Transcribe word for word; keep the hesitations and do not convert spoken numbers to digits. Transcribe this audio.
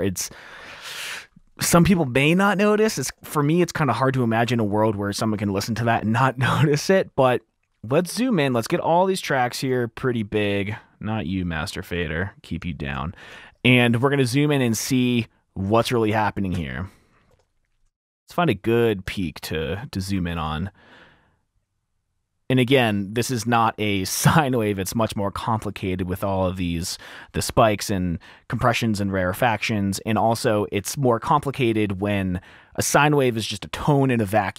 It's some people may not notice. It's, for me, it's kind of hard to imagine a world where someone can listen to that and not notice it. But let's zoom in. Let's get all these tracks here pretty big. Not you, Master Fader. Keep you down. And we're going to zoom in and see what's really happening here. Let's find a good peak to, to zoom in on. And again, this is not a sine wave. It's much more complicated with all of these, the spikes and compressions and rarefactions. And also it's more complicated when a sine wave is just a tone in a vacuum.